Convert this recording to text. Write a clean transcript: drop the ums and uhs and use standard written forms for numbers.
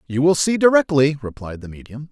"You will see directly," replied the medium.